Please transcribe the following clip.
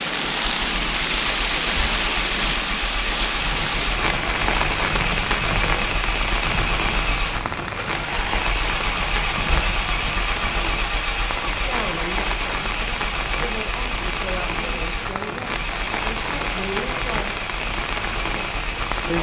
Ciao,